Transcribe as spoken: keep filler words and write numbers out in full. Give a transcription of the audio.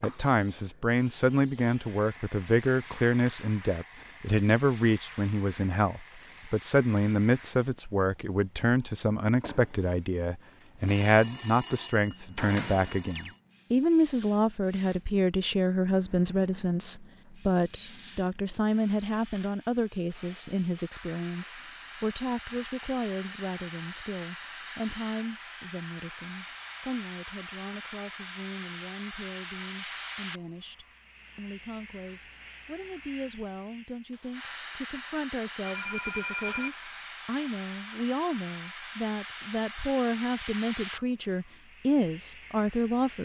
At times, his brain suddenly began to work with a vigor, clearness, and depth it had never reached when he was in health. But suddenly, in the midst of its work, it would turn to some unexpected idea, and he had not the strength to turn it back again. Even Missus Lawford had appeared to share her husband's reticence, but Doctor Simon had happened on other cases, in his experience, where tact was required rather than skill, and time than medicine. Sunlight had drawn across his room in one pale beam and vanished. Only Conclave, wouldn't it be as well, don't you think, to confront ourselves with the difficulties? I know, we all know, that that poor half-demented creature is Arthur Lawford.